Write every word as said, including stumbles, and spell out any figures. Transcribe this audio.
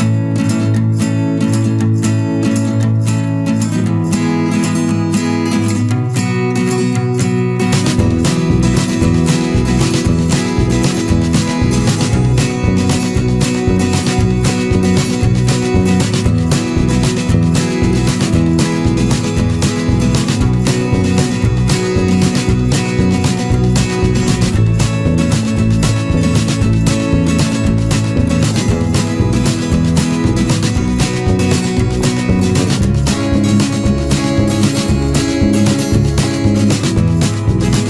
(no speech)